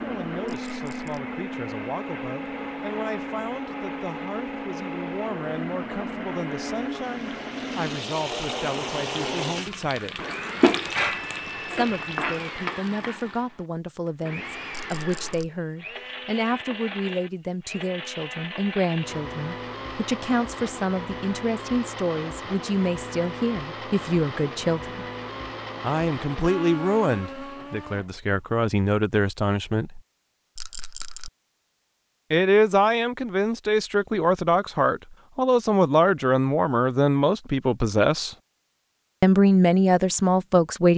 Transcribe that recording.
I didn't notice so small a creature as a wogglebug, and when I found that the hearth was even warmer and more comfortable than the sunshine, I resolved to establish my future home beside it. Some of these little people never forgot the wonderful events of which they heard, and afterward related them to their children and grandchildren, which accounts for some of the interesting stories which you may still hear if you are good children. I am completely ruined, declared the Scarecrow as he noted their astonishment. It is, I am convinced, a strictly orthodox heart, although somewhat larger and warmer than most people possess. Remembering many other small folks waiting